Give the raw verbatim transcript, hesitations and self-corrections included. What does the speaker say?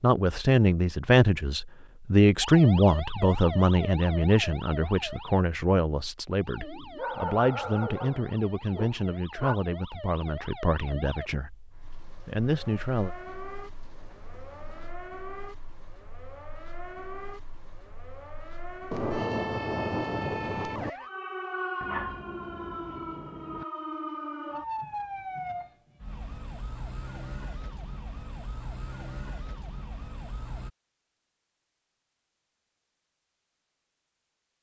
Notwithstanding these advantages, the extreme want both of money and ammunition under which the Cornish royalists labored obliged them to enter into a convention of neutrality with the parliamentary party in Devonshire. And this neutrality